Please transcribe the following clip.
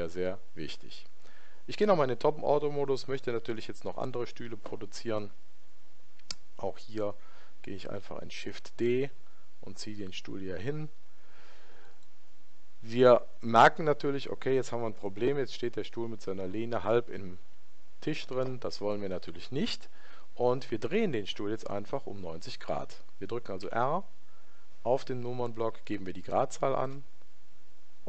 sehr wichtig. Ich gehe nochmal in den Top-Auto-Modus, möchte natürlich jetzt noch andere Stühle produzieren. Auch hier gehe ich einfach in Shift-D und ziehe den Stuhl hier hin. Wir merken natürlich, okay, jetzt haben wir ein Problem, jetzt steht der Stuhl mit seiner Lehne halb im Tisch drin, das wollen wir natürlich nicht. Und wir drehen den Stuhl jetzt einfach um 90 Grad. Wir drücken also R, auf den Nummernblock geben wir die Gradzahl an